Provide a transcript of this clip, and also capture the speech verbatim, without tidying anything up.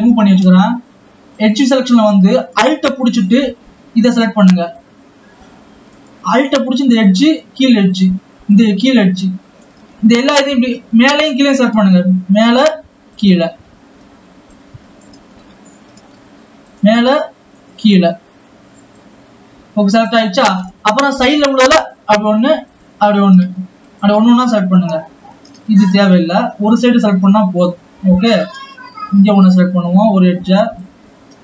Move பண்ணி வச்சுக்கிறேன். Edge செலக்ஷன்ல வந்து அல்ட்ட பிடிச்சிட்டு இதை செலக்ட் பண்ணுங்க. அல்ட்ட பிடிச்சி இந்த எட்ஜ் கீழ் எட்ஜ் இந்த கீழ் எட்ஜ் இந்த எல்லா இதையும் இப்படி மேலையும் கீழே செலக்ட் பண்ணுங்க. மேல கீழே மேல கீழே ஓகே செலக்ட் ஆயிடுச்சா? அப்புறம் சைட்ல உள்ளதுல அப்படி ஒண்ணு அப்படி ஒண்ணு அப்படி ஒண்ணு ஒண்ணா செலக்ட் பண்ணுங்க. இது தேவையில்லை, ஒரு சைடு செலக்ட் பண்ணா போதும். ஓகே இங்க ஒண்ணு செலக்ட் பண்ணுவோம், ஒரு எட்ஜ